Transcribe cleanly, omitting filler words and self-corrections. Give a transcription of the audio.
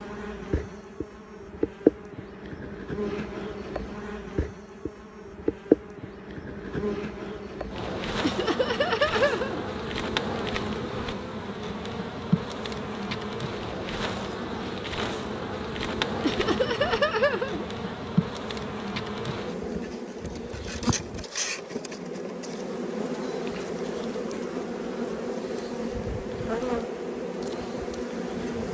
(no speech)